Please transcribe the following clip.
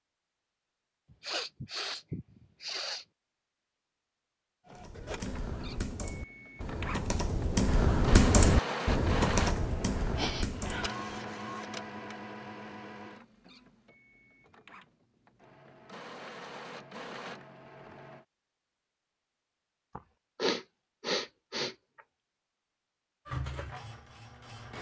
(no speech)